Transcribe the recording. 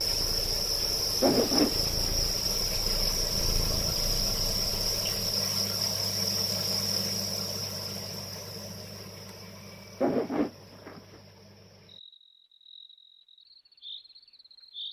(no speech)